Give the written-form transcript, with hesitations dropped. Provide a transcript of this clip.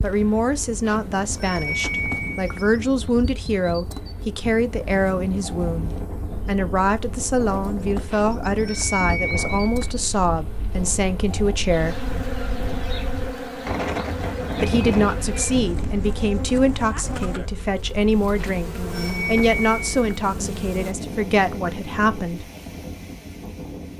But remorse is not thus banished. Like Virgil's wounded hero, he carried the arrow in his wound. And arrived at the salon, Villefort uttered a sigh that was almost a sob and sank into a chair. But he did not succeed, and became too intoxicated to fetch any more drink, and yet not so intoxicated as to forget what had happened.